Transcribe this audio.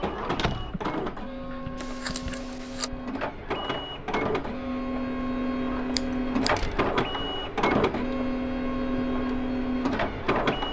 (no speech)